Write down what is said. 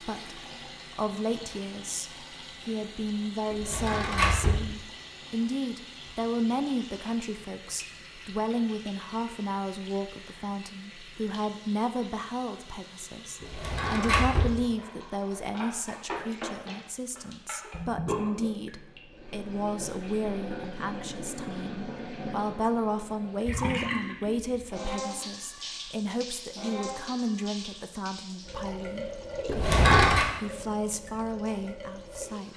but of late years he had been very seldom seen. Indeed, there were many of the country folks dwelling within half an hour's walk of the fountain who had never beheld Pegasus, and did not believe that there was any such creature in existence. But indeed, it was a weary and anxious time, while Bellerophon waited and waited for Pegasus, in hopes that he would come and drink at the fountain of Pirene. He flies far away out of sight.